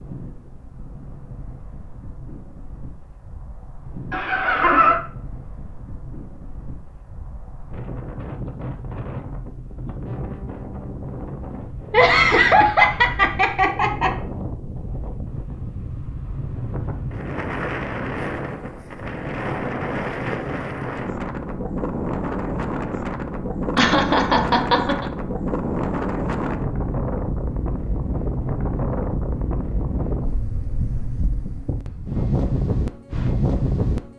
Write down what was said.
(no speech)